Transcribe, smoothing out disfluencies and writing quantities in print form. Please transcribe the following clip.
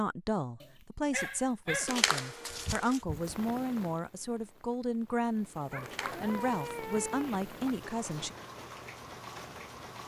not dull. The place itself was sovereign. Her uncle was more and more a sort of golden grandfather, and Ralph was unlike any cousin